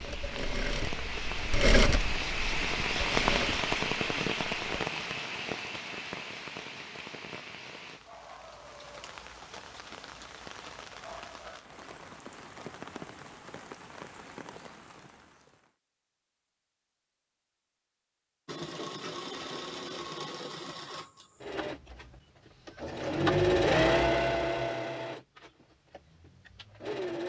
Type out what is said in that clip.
(no speech)